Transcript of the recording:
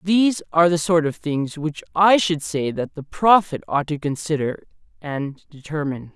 These are the sort of things which I should say that the prophet ought to consider and determine.